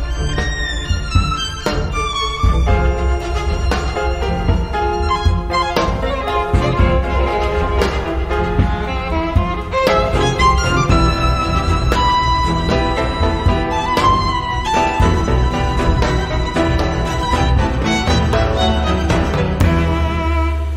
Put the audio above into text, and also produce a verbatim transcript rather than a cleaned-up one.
(no speech)